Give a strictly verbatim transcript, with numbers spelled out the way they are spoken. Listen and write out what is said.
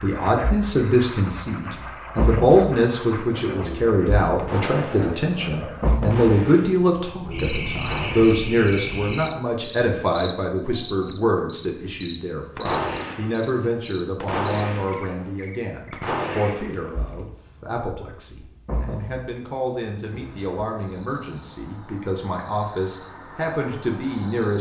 The oddness of this conceit, and the boldness with which it was carried out, attracted attention, and made a good deal of talk at the time. Those nearest were not much edified by the whispered words that issued therefrom. He never ventured upon wine or brandy again, for fear of apoplexy, and had been called in to meet the alarming emergency because my office happened to be nearest